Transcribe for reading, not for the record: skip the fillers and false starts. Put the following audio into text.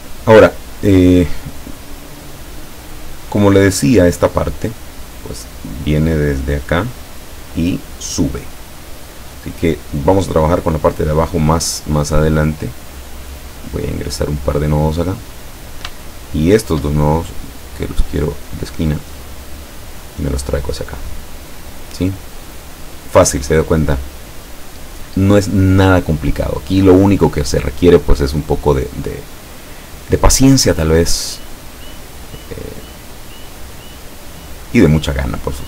Ahora, como le decía, esta parte pues viene desde acá y sube. Así que vamos a trabajar con la parte de abajo más adelante. Voy a ingresar un par de nodos acá. Y estos dos nodos que los quiero de esquina, me los traigo hacia acá. ¿Sí? Fácil, se da cuenta. No es nada complicado. Aquí lo único que se requiere pues es un poco de paciencia tal vez. Y de mucha gana, por supuesto.